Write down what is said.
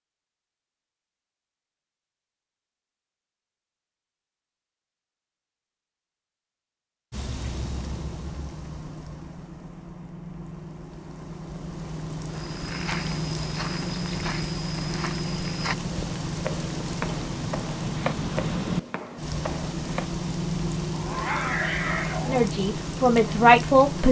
Energy from its rightful position.